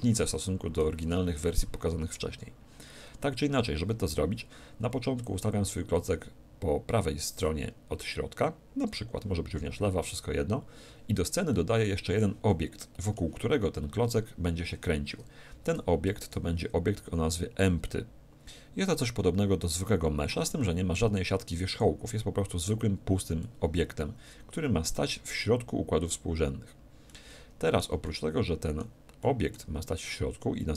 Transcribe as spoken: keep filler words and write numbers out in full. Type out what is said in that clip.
różnica w stosunku do oryginalnych wersji pokazanych wcześniej. Tak czy inaczej, żeby to zrobić, na początku ustawiam swój klocek po prawej stronie od środka, na przykład może być również lewa, wszystko jedno, i do sceny dodaję jeszcze jeden obiekt, wokół którego ten klocek będzie się kręcił. Ten obiekt to będzie obiekt o nazwie empty. Jest to coś podobnego do zwykłego mesha, z tym, że nie ma żadnej siatki wierzchołków, jest po prostu zwykłym, pustym obiektem, który ma stać w środku układów współrzędnych. Teraz oprócz tego, że ten obiekt ma stać w środku i